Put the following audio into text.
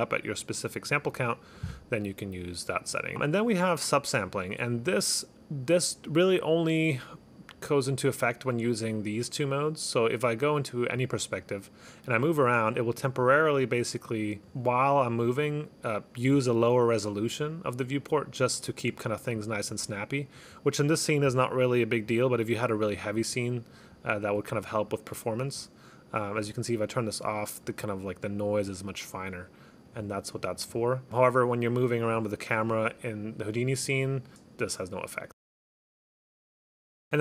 up at your specific sample count, then you can use that setting. And then we have subsampling, and this really only goes into effect when using these two modes. So if I go into any perspective and I move around, it will temporarily, basically, while I'm moving, use a lower resolution of the viewport just to keep kind of things nice and snappy, which in this scene is not really a big deal, but if you had a really heavy scene, that would kind of help with performance. As you can see, if I turn this off, the kind of like the noise is much finer, and that's what that's for. However, when you're moving around with the camera in the Houdini scene, this has no effect.